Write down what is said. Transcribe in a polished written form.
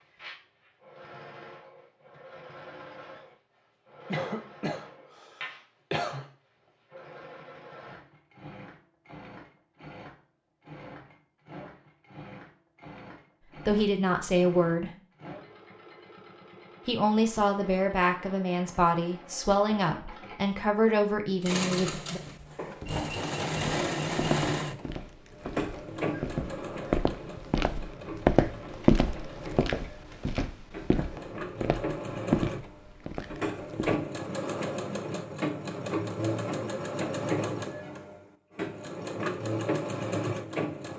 though he did not say a word. He only saw the bare back of a man's body, swelling up and covered over evenly with